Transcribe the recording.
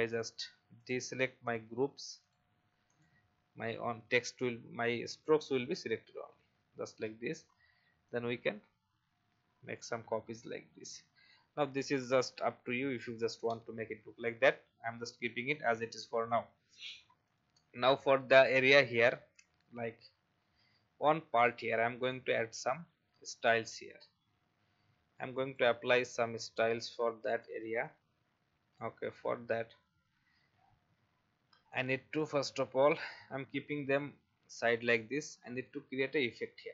I just deselect my groups, my strokes will be selected only, just like this. Then we can make some copies like this. Now this is just up to you if you just want to make it look like that. I'm just keeping it as it is for now. Now for the area here, like one part here, I'm going to add some styles here. I'm going to apply some styles for that area. Okay, for that I need to, first of all, I'm keeping them side like this. I need to create a effect here.